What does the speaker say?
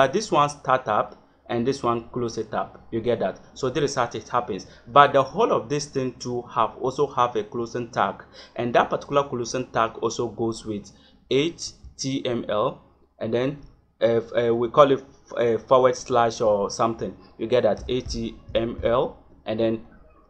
This one start up and this one close it up. You get that? So this is how it happens. But the whole of this thing too also have a closing tag, and that particular closing tag also goes with HTML, and then we call it / or something. You get that? HTML, and then